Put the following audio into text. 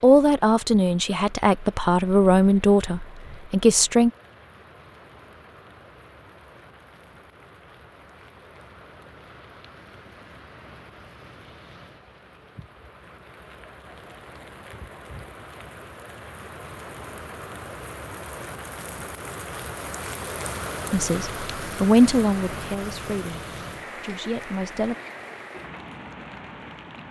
All that afternoon she had to act the part of a Roman daughter and give strength. And went along with careless freedom, which was yet most delicate.